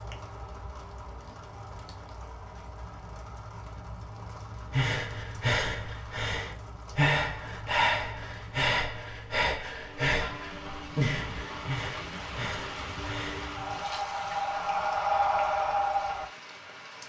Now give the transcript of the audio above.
(no speech)